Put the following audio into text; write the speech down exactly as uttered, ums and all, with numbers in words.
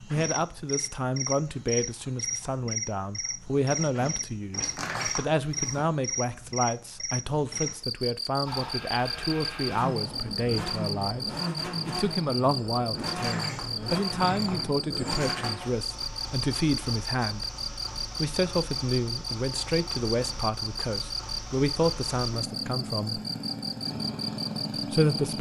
We had up to this time gone to bed as soon as the sun went down, for we had no lamp to use. But as we could now make wax lights, I told Fritz that we had found what would add two or three hours per day to our lives. It took him a long while to tell, but in time he taught it to perch on his wrist and to feed from his hand. We set off at noon and went straight to the west part of the coast, where we thought the sound must have come from, so that the